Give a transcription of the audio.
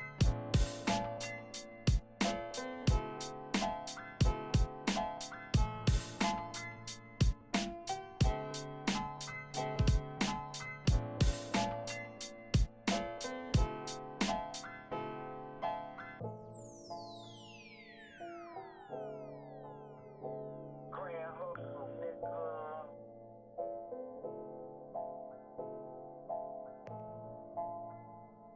(no speech)